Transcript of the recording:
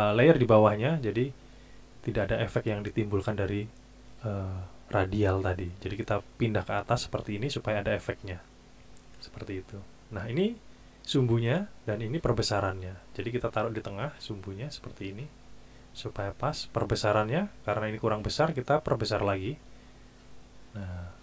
layer di bawahnya, jadi tidak ada efek yang ditimbulkan dari radial tadi. Jadi kita pindah ke atas seperti ini supaya ada efeknya, seperti itu. Nah, ini sumbunya dan ini perbesarannya. Jadi kita taruh di tengah sumbunya seperti ini supaya pas. Perbesarannya, karena ini kurang besar, kita perbesar lagi. Nah,